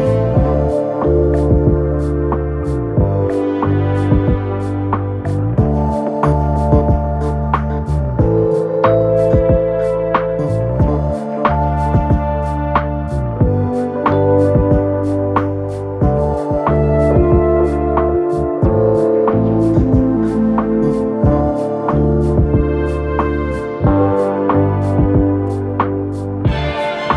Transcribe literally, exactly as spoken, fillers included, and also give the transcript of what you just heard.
(no speech)